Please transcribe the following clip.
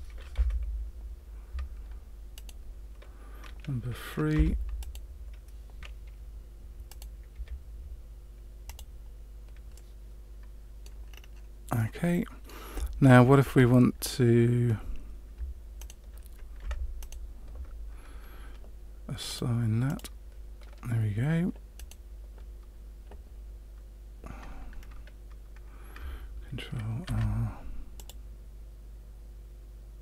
Number 3. Okay, now what if we want to assign that? There we go. Control R.